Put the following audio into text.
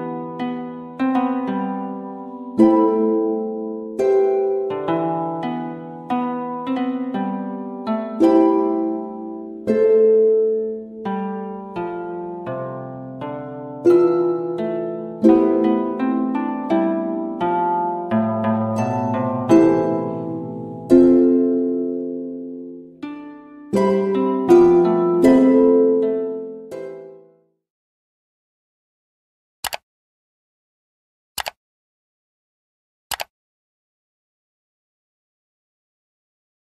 (no speech)